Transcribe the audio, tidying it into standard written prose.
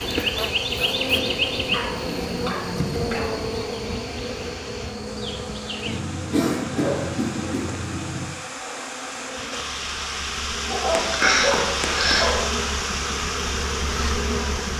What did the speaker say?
(no speech)